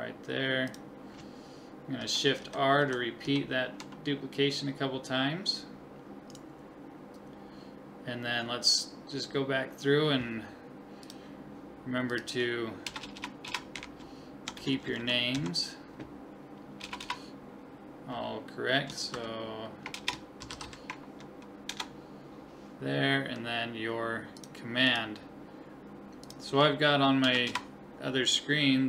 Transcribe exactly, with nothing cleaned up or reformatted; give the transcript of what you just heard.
right there. I'm going to shift R to repeat that duplication a couple times. And then let's just go back through and remember to keep your names all correct. So there, and then your command. So I've got on my other screen